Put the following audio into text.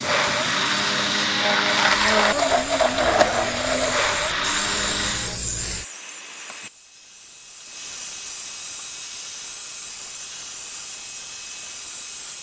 (no speech)